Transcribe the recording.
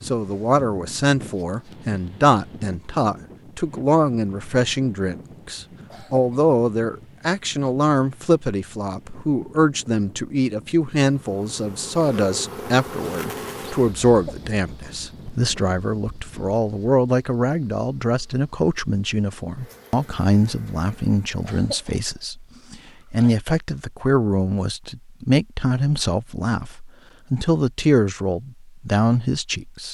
So the water was sent for, and Dot and Tot took long and refreshing drinks, although their action alarmed Flippity-Flop, who urged them to eat a few handfuls of sawdust afterward to absorb the dampness. This driver looked for all the world like a rag doll dressed in a coachman's uniform. All kinds of laughing children's faces. And the effect of the queer room was to make Tot himself laugh, until the tears rolled down his cheeks.